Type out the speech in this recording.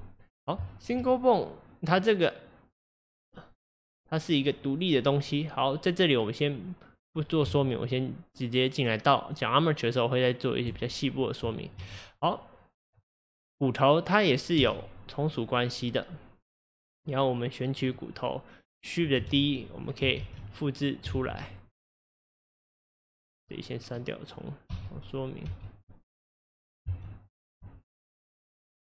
好，single bond 它这个它是一个独立的东西。好，在这里我们先不做说明，我先直接进来到讲 armature 的时候，我会再做一些比较细部的说明。好，骨头它也是有从属关系的，然后我们选取骨头 ，Shift D 我们可以复制出来。这里先删掉从说明。